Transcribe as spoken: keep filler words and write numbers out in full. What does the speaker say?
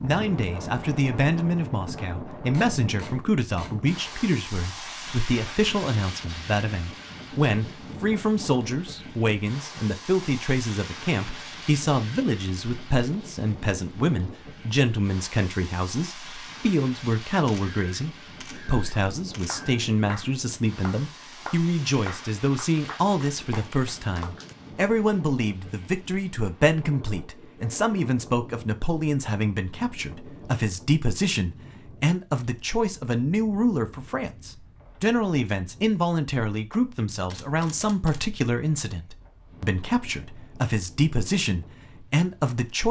Nine days after the abandonment of Moscow, a messenger from Kutuzov reached Petersburg with the official announcement of that event. When, free from soldiers, wagons, and the filthy traces of a camp, he saw villages with peasants and peasant women, gentlemen's country houses, fields where cattle were grazing, post houses with station masters asleep in them, he rejoiced as though seeing all this for the first time. Everyone believed the victory to have been complete, and some even spoke of Napoleon's having been captured, of his deposition, and of the choice of a new ruler for France. General events involuntarily grouped themselves around some particular incident. Been captured, of his deposition, and of the choice